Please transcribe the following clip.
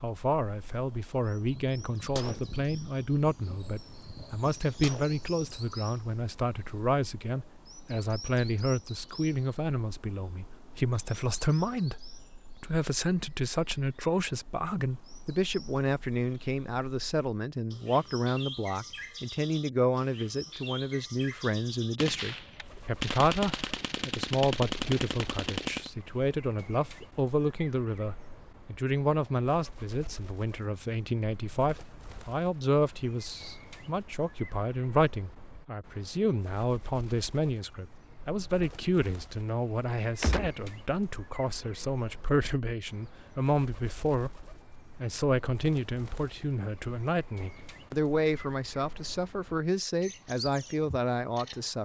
How far I fell before I regained control of the plane, I do not know, but I must have been very close to the ground when I started to rise again, as I plainly heard the squealing of animals below me. She must have lost her mind, to have assented to such an atrocious bargain. The bishop one afternoon came out of the settlement and walked around the block, intending to go on a visit to one of his new friends in the district. Captain Carter had a small but beautiful cottage, situated on a bluff overlooking the river, and during one of my last visits in the winter of 1895, I observed he was much occupied in writing. I presume now upon this manuscript. I was very curious to know what I had said or done to cause her so much perturbation a moment before, and so I continued to importune her to enlighten me. Other way for myself to suffer for his sake, as I feel that I ought to suffer.